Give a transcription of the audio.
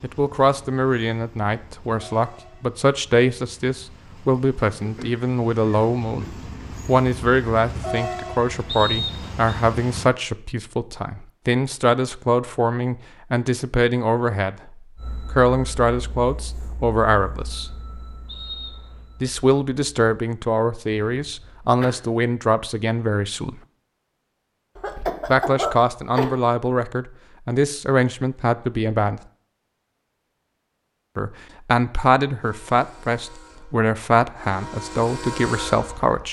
It will cross the meridian at night, worse luck, but such days as this will be pleasant even with a low moon. One is very glad to think the Crosier party are having such a peaceful time. Thin stratus cloud forming and dissipating overhead, curling stratus clouds over Erebus. This will be disturbing to our theories unless the wind drops again very soon. Backlash caused an unreliable record, and this arrangement had to be abandoned. And patted her fat breast with her fat hand as though to give herself courage.